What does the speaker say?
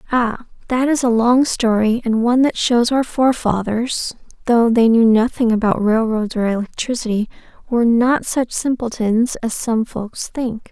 That is a long story and one that shows our forefathers, though they knew nothing about railroads or electricity, were not such simpletons as some folks think.